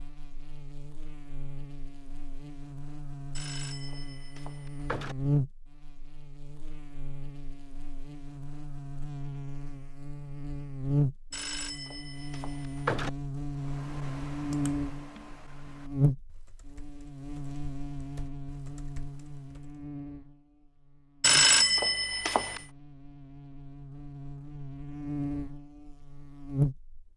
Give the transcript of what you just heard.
(no speech)